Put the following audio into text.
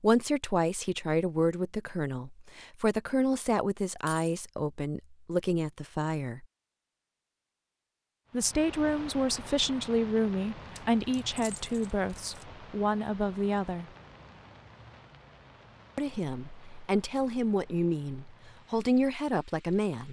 Once or twice he tried a word with the colonel, for the colonel sat with his eyes open, looking at the fire. The staterooms were sufficiently roomy, and each had 2 berths, one above the other. Go to him and tell him what you mean, holding your head up like a man.